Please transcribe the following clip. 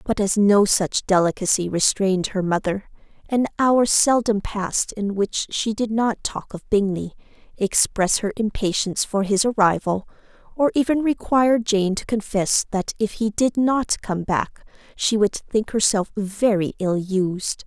But as no such delicacy restrained her mother, an hour seldom passed in which she did not talk of Bingley, express her impatience for his arrival, or even require Jane to confess that if he did not come back, she would think herself very ill-used.